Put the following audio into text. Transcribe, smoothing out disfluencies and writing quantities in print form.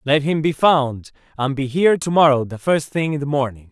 Let him be found, and be here tomorrow the first thing in the morning.